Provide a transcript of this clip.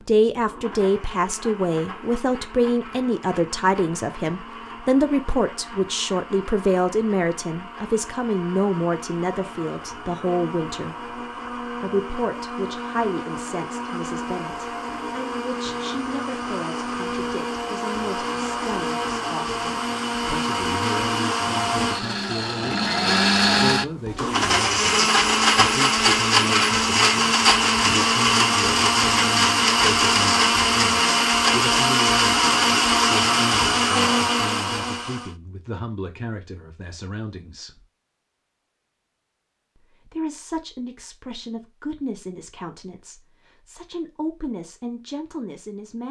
Day after day passed away without bringing any other tidings of him than the report which shortly prevailed in Meryton of his coming no more to Netherfield the whole winter, a report which highly incensed Mrs. Bennet, and which she never failed to contradict as a most stunning falsehood. With the humbler character of their surroundings. There is such an expression of goodness in his countenance, such an openness and gentleness in his manner,